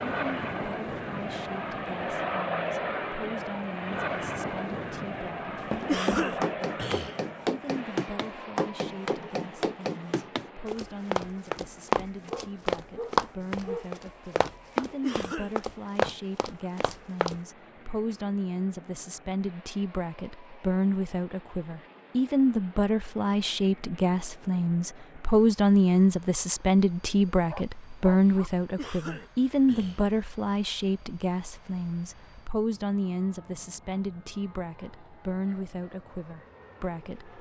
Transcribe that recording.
Looking ahead, eye-shaped gas bombs posed on the ends of a suspended T-bracket remained visible. Even the butterfly-shaped gas fins posed on the ends of the suspended T-bracket burned without a quiver. Even the butterfly-shaped gas fins posed on the ends of the suspended T-bracket burned without a quiver. Even the butterfly-shaped gas flames posed on the ends of the suspended T-bracket burned without a quiver. Even the butterfly-shaped gas flames posed on the ends of the suspended T-bracket burned without a quiver.